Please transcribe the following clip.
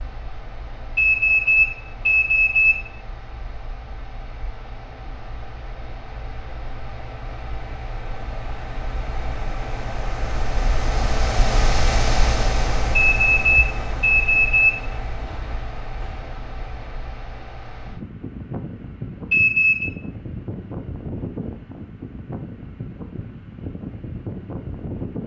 (no speech)